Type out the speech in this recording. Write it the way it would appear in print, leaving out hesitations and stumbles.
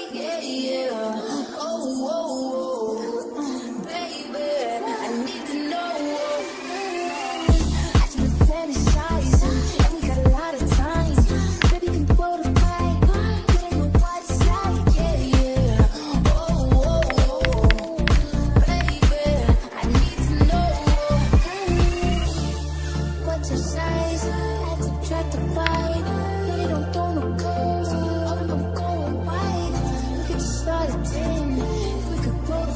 Yeah, yeah. Oh, oh, oh. Baby, I need to know. I just fantasize, and we got a lot of time. Baby, can throw the fight. Couldn't know what to say. Yeah, yeah. Oh, oh, oh. Baby, I need to know. What's your size? I have to try to fight. You don't throw no curves.